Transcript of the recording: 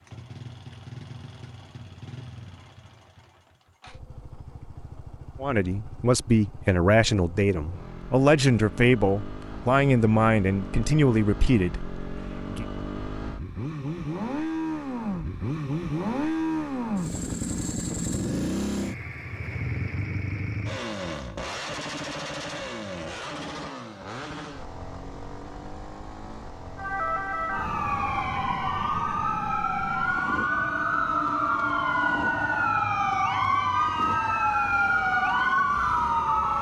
Quantity must be an irrational datum, a legend or fable, lying in the mind and continually repeated.